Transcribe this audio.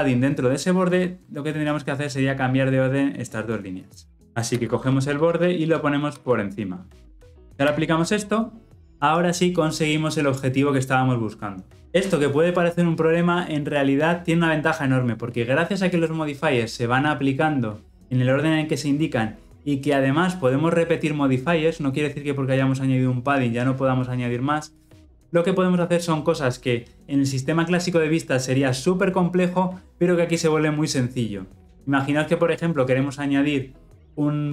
dentro de ese borde, lo que tendríamos que hacer sería cambiar de orden estas dos líneas. Así que cogemos el borde y lo ponemos por encima. Si ahora aplicamos esto, ahora sí conseguimos el objetivo que estábamos buscando. Esto, que puede parecer un problema, en realidad tiene una ventaja enorme, porque gracias a que los modifiers se van aplicando en el orden en que se indican y que además podemos repetir modifiers, no quiere decir que porque hayamos añadido un padding ya no podamos añadir más. Lo que podemos hacer son cosas que en el sistema clásico de vistas sería súper complejo, pero que aquí se vuelve muy sencillo. Imaginaos que, por ejemplo, queremos añadir un